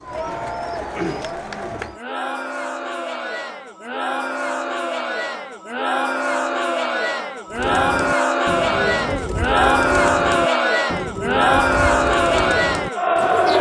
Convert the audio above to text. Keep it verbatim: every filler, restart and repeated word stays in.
(no speech)